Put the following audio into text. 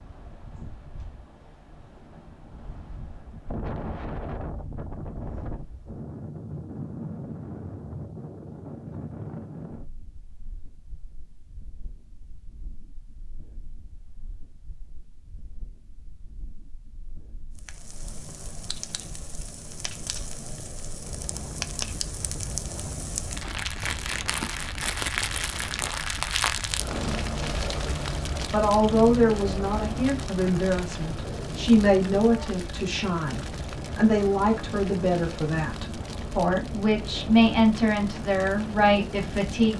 But although there was not a hint of embarrassment, she made no attempt to shine, and they liked her the better for that. Which may enter into their right if fatigue